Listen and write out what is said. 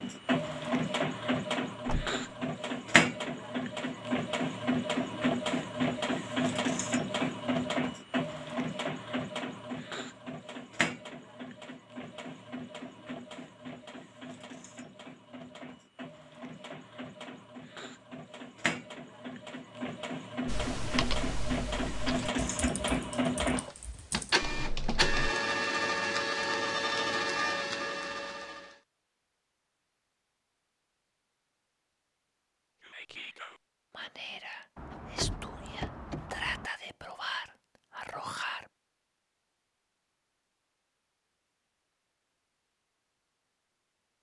Manera estudia, trata de probar, arrojar.